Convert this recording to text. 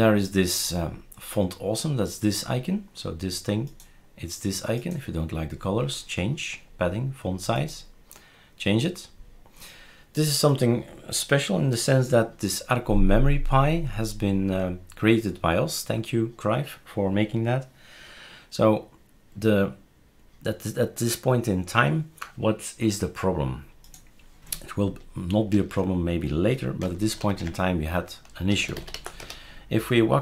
There is this font awesome, that's this icon. So this thing, it's this icon. If you don't like the colors, change padding, font size, change it. This is something special in the sense that this Arco Memory Pie has been created by us. Thank you, Crive, for making that. So at this point in time, what is the problem? It will not be a problem maybe later, but at this point in time we had an issue. If we walk